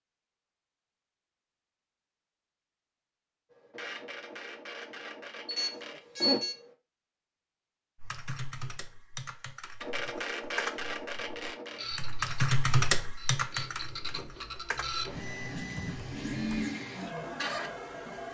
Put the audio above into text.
(no speech)